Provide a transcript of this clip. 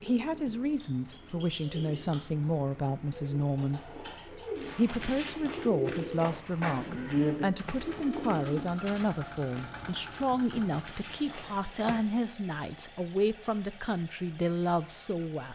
He had his reasons for wishing to know something more about Mrs. Norman. He proposed to withdraw his last remark and to put his inquiries under another form. Strong enough to keep Potter and his knights away from the country they loved so well.